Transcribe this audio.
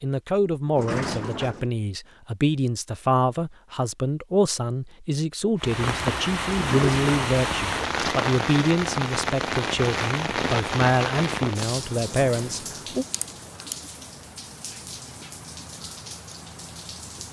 In the code of morals of the Japanese, obedience to father, husband, or son is exalted into the chiefly womanly virtue, but the obedience and respect of children, both male and female, to their parents